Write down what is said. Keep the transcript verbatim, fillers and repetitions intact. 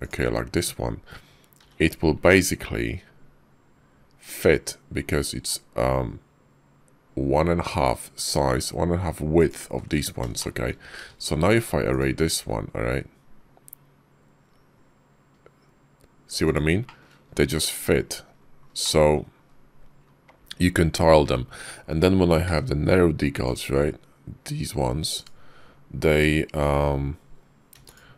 okay, like this one, it will basically fit because it's um, one and a half size, one and a half width of these ones, okay? So now if I array this one, all right? See what I mean? They just fit. So you can tile them. And then when I have the narrow decals, right? These ones, they um,